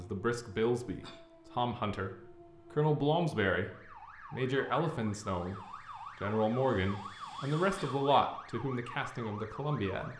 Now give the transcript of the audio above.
the Brisk Bilsby, Tom Hunter, Colonel Blomsberry, Major Elphinstone, General Morgan, and the rest of the lot to whom the casting of the Columbiad